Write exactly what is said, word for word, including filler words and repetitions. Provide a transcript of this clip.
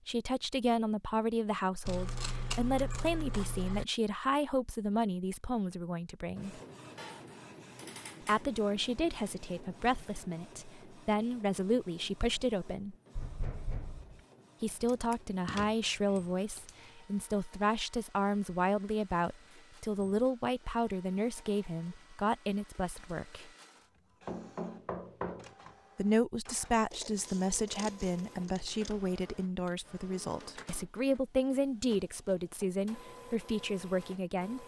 She touched again on the poverty of the household, and let it plainly be seen that she had high hopes of the money these poems were going to bring. At the door she did hesitate a breathless minute, then resolutely she pushed it open. He still talked in a high, shrill voice, and still thrashed his arms wildly about, till the little white powder the nurse gave him got in its blessed work. The note was dispatched as the message had been, and Bathsheba waited indoors for the result. Disagreeable things indeed, exploded Susan, her features working again,